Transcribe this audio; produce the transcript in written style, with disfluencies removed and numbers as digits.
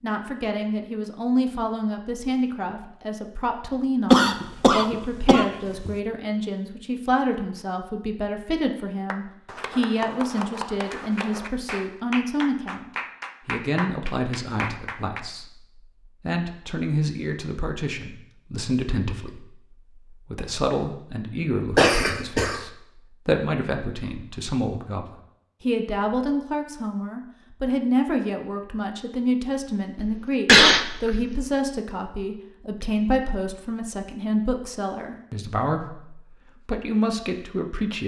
not forgetting that he was only following up this handicraft as a prop to lean on while he prepared those greater engines which he flattered himself would be better fitted for him. He yet was interested in his pursuit on its own account. He again applied his eye to the glass, and, turning his ear to the partition, listened attentively, with a subtle and eager look at his face that might have appertained to some old goblin. He had dabbled in Clark's Homer, but had never yet worked much at the New Testament and the Greek, though he possessed a copy, obtained by post from a second-hand bookseller. Mr. Bauer, but you must get to appreciate